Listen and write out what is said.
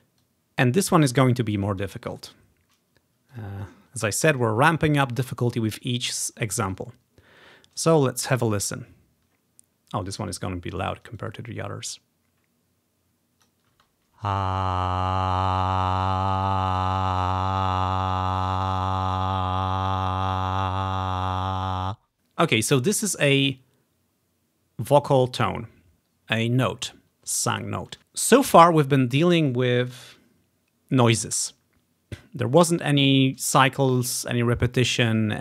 And this one is going to be more difficult. As I said, we're ramping up difficulty with each example. So let's have a listen. Oh, this one is going to be loud compared to the others. Okay, so this is a vocal tone, a note, sang note. So far, we've been dealing with noises. There wasn't any cycles, any repetition,